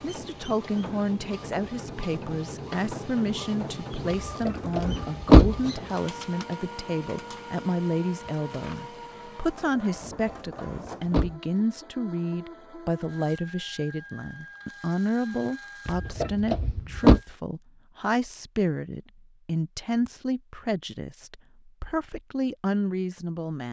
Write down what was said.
Mr. Tulkinghorn takes out his papers, asks permission to place them on a golden talisman of a table at my lady's elbow, puts on his spectacles, and begins to read by the light of a shaded lamp. Honourable, obstinate, truthful, high-spirited, intensely prejudiced, perfectly unreasonable man.